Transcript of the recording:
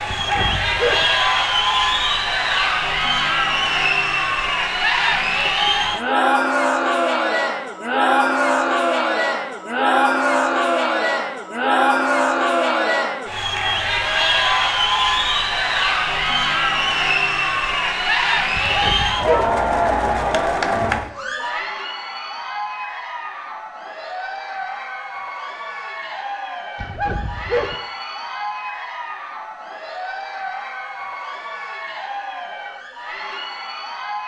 (no speech)